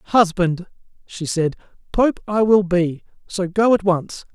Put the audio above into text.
"Husband," she said, "Pope I will be, so go at once.